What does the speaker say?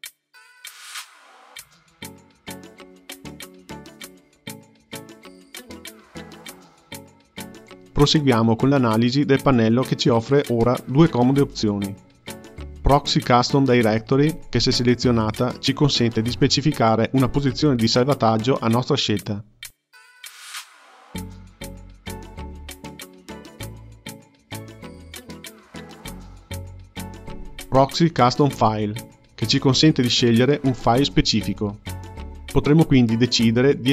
Proseguiamo con l'analisi del pannello che ci offre ora due comode opzioni. Proxy Custom Directory, che se selezionata ci consente di specificare una posizione di salvataggio a nostra scelta. Proxy Custom File, che ci consente di scegliere un file specifico. Potremo quindi decidere di